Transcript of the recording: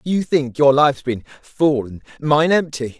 You think your life's been full and mine empty.